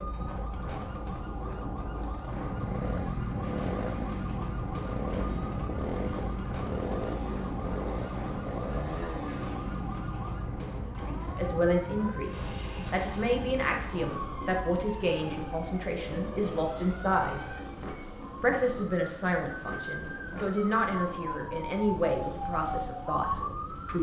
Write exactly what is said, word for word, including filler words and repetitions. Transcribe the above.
As well as increase, that it may be an axiom that what is gained in concentration is lost in size. Breakfast had been a silent function, so it did not interfere in any way with the process of thought.